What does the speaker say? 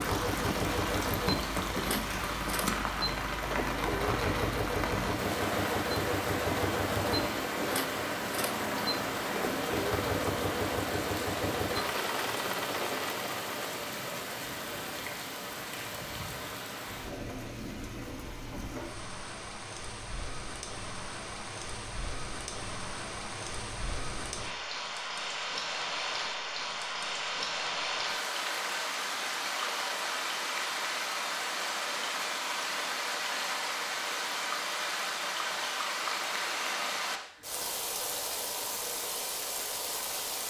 (no speech)